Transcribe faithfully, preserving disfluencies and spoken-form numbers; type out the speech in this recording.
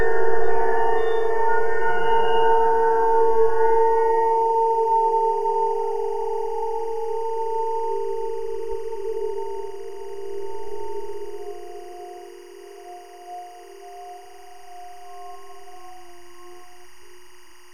(no speech)